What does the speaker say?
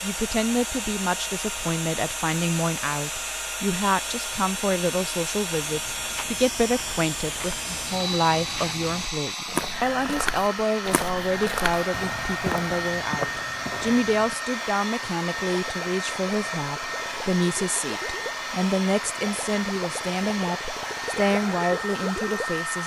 You pretended to be much disappointed at finding Moin out. You had just come for a little social visit to get better acquainted with the home life of your employee. While at his elbow was already crowded with people on their way out, Jimmy Dale stooped down mechanically to reach for his hat beneath his seat, and the next instant he was standing up, staring wildly into the faces